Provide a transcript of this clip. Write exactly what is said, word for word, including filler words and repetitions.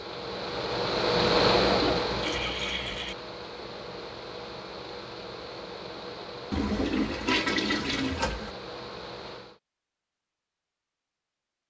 (no speech)